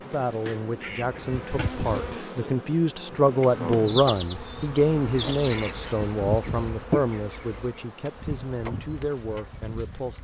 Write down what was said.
battle in which Jackson took part, the confused struggle at Bull Run, he gained his name of Stonewall from the firmness with which he kept his men to their work and repulsed